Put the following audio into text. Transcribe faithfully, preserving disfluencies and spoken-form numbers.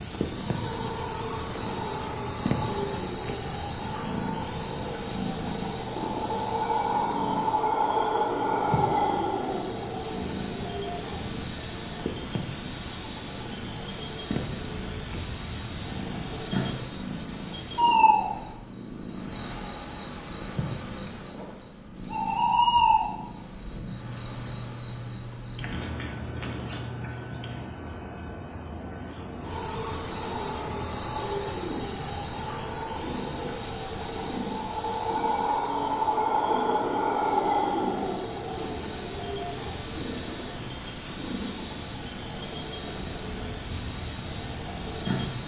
(no speech)